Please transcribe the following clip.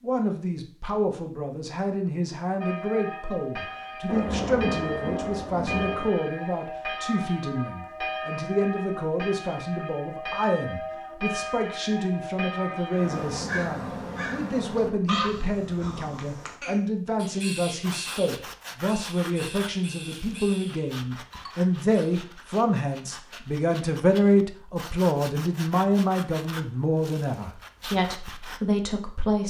One of these powerful brothers had in his hand a great pole, to the extremity of which was fastened a cord of about 2 feet in length, and to the end of the cord was fastened a ball of iron, with spikes shooting from it like the rays of a star. With this weapon he prepared to encounter, and advancing thus he spoke. Thus were the affections of the people regained, and they, from hence, began to venerate, applaud, and admire my government more than ever. Yet they took place